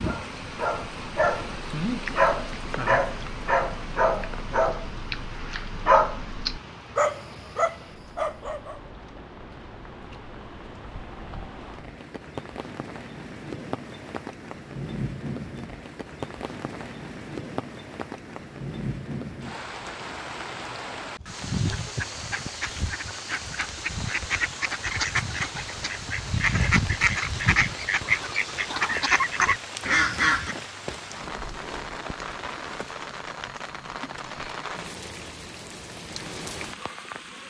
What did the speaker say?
(no speech)